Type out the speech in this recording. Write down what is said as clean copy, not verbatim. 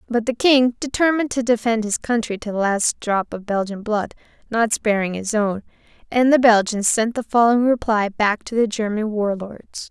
But the king, determined to defend his country to the last drop of Belgian blood, not sparing his own, and the Belgians sent the following reply back to the German warlords.